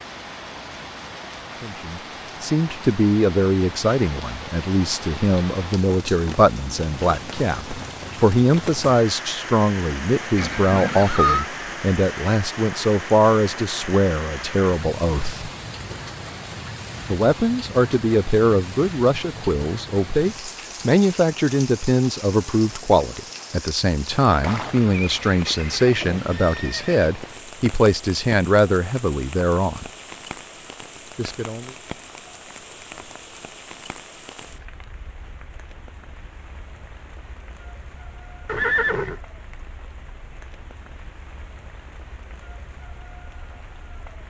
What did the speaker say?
seemed to be a very exciting one, at least to him of the military buttons and black cap, for he emphasized strongly, knit his brow awfully, and at last went so far as to swear a terrible oath. The weapons are to be a pair of good Russia quills, opaque, manufactured into pins of approved quality. At the same time, feeling a strange sensation about his head, he placed his hand rather heavily thereon. This could only...